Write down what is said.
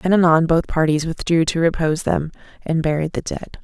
Pennanon, both parties withdrew to repose them and buried the dead.